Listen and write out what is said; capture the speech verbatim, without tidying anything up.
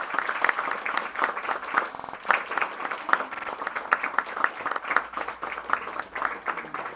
(no speech)